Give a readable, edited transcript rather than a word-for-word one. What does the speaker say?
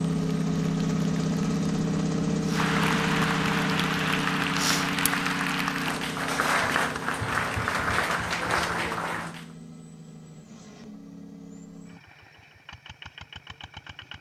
(no speech)